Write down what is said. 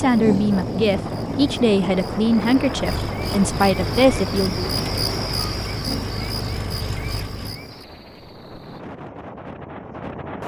Alexander B. McGiff each day had a clean handkerchief. In spite of this, if you'll